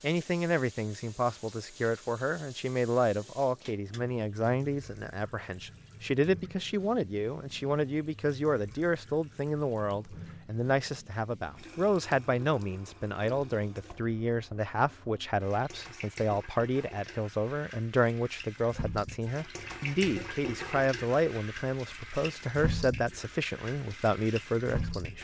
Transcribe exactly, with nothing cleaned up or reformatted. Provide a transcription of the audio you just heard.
Anything and everything seemed possible to secure it for her, and she made light of all Katie's many anxieties and apprehensions. She did it because she wanted you, and she wanted you because you are the dearest old thing in the world, and the nicest to have about. Rose had by no means been idle during the three years and a half which had elapsed since they all partied at Hillsover, and during which the girls had not seen her. Indeed, Katie's cry of delight when the plan was proposed to her said that sufficiently, without need of further explanation.